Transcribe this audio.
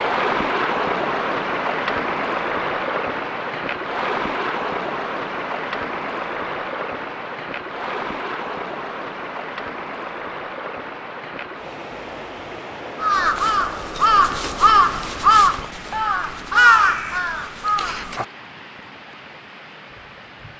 (no speech)